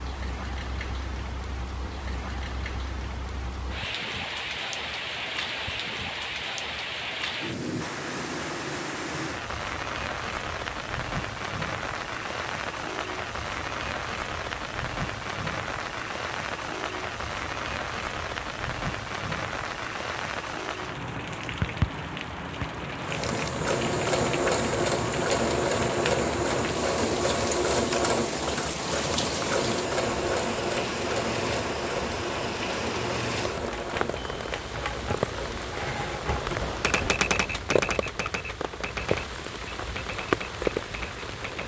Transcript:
(no speech)